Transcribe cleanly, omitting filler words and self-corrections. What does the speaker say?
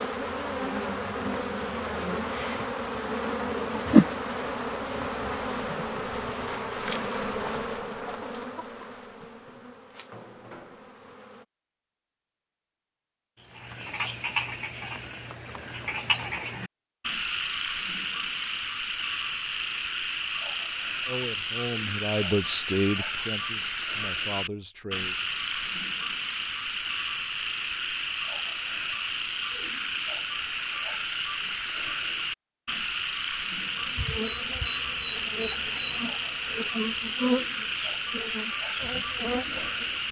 Oh, at home had I but stayed, apprenticed to my father's trade.